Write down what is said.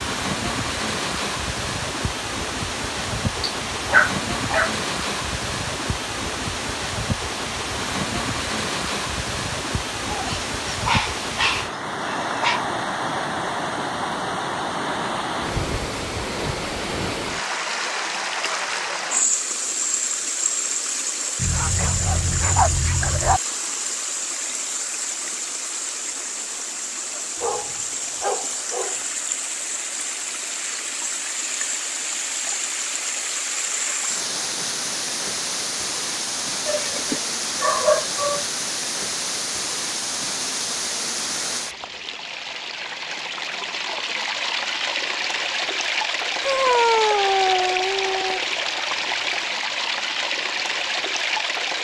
(no speech)